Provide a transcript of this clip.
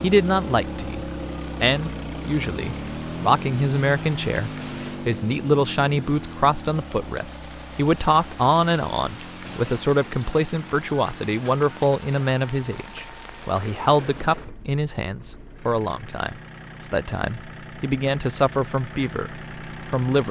He did not like tea, and, usually, rocking his American chair, his neat little shiny boots crossed on the footrest, he would talk on and on, with a sort of complacent virtuosity wonderful in a man of his age, while he held the cup in his hands for a long time. At that time he began to suffer from fever, from liver